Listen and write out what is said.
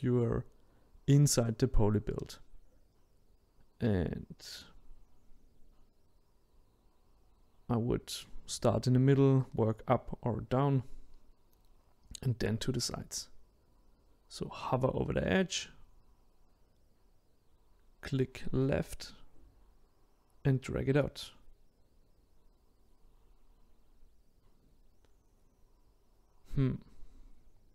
you are inside the poly build. And I would start in the middle, work up or down, and then to the sides. So hover over the edge, click left, and drag it out.